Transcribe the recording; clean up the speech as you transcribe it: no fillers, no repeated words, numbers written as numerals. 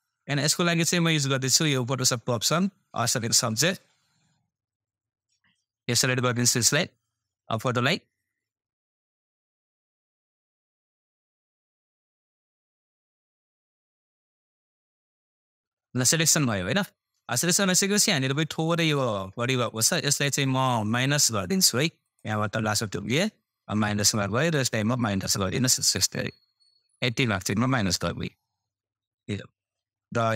end यसको लागि चाहिँ म युज गर्दैछु यो फोटोशप को अप्सन सर्टेन सब्जेक्ट यो सेलेक्ट गरिदिन्छु यसलाई फोटोलाई ल सिलेक्सन भयो हैन सिलेक्सन भइसकेपछि हामीले पनि थोरै यो बढी भएको छ यसलाई चाहिँ म माइनस गरिदिन्छु है यहाँबाट लास्ट टुक्लिए माइनस मार्क भयो र यसलाई म माइनस गरिदिन 80 मार्क चाहिँ म माइनस गर्छु